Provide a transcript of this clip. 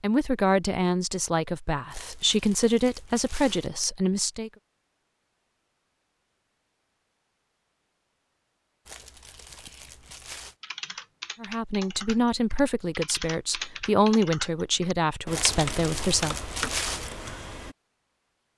And with regard to Anne's dislike of Bath, she considered it as a prejudice and a mistake. Her happening to be not in perfectly good spirits the only winter which she had afterwards spent there with herself.